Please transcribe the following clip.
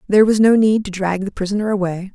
There was no need to drag the prisoner away.